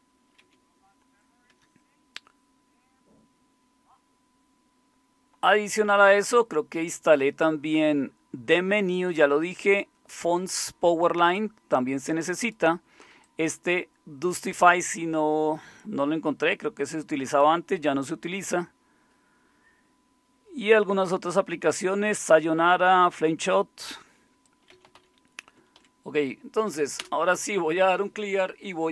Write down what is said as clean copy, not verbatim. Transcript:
Adicional a eso, creo que instalé también The Menu, ya lo dije, Fonts Powerline también se necesita. Este Dustify si no lo encontré, creo que se utilizaba antes, ya no se utiliza. Y algunas otras aplicaciones, Sayonara, Flameshot. Ok, entonces ahora sí voy a dar un clear y voy